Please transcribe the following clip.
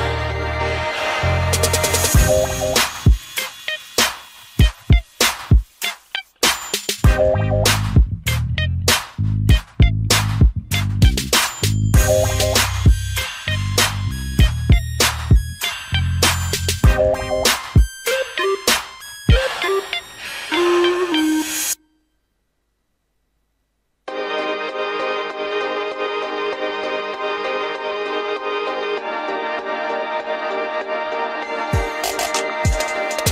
(no speech)